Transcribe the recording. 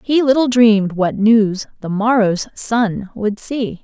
He little dreamed what news the morrow's sun would see.